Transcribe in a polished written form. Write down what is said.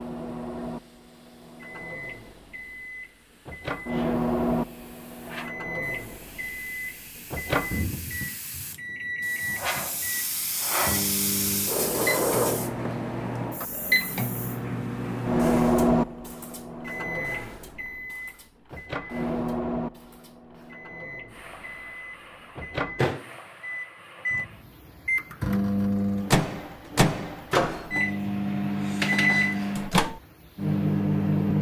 (no speech)